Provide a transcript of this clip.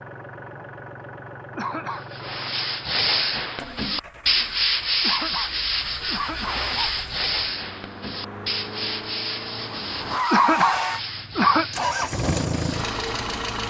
(no speech)